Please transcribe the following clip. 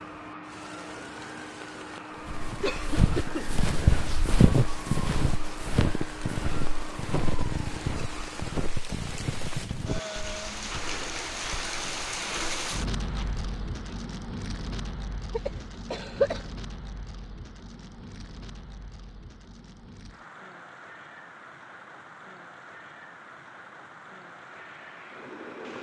(no speech)